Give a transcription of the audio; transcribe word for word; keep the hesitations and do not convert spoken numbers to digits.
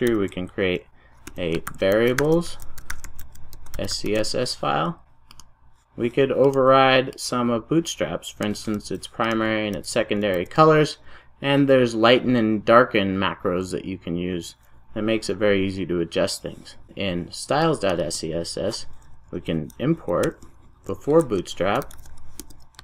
directory, we can create a variables S C S S file. We could override some of Bootstrap's, for instance its primary and its secondary colors, and there's lighten and darken macros that you can use. That makes it very easy to adjust things. In styles dot S C S S we can import before Bootstrap